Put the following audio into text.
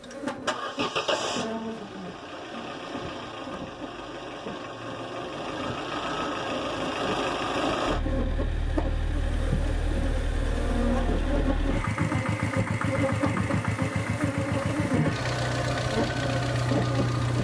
(no speech)